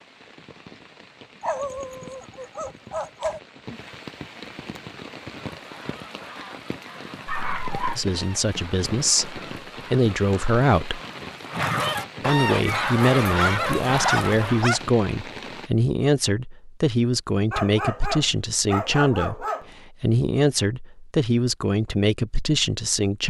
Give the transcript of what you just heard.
This isn't such a business, and they drove her out. On the way, he met a man who asked him where he was going, and he answered that he was going to make a petition to sing Chando.